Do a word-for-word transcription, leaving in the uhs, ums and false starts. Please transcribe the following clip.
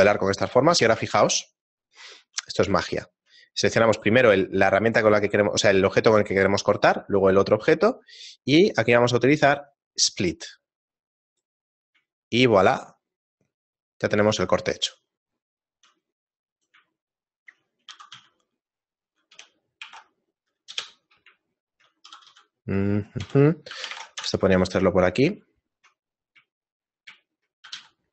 modelar con estas formas y ahora fijaos, esto es magia. Seleccionamos primero el, la herramienta con la que queremos, o sea, el objeto con el que queremos cortar, luego el otro objeto y aquí vamos a utilizar Split. Y voilà, ya tenemos el corte hecho. Uh-huh. Esto podríamos traerlo por aquí.